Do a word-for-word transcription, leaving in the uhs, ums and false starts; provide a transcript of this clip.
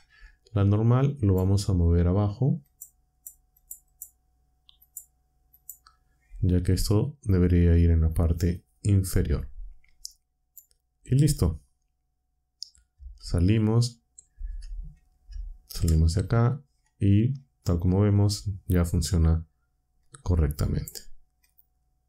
La normal lo vamos a mover abajo, ya que esto debería ir en la parte inferior. Y listo. Salimos. Salimos de acá y tal como vemos ya funciona correctamente.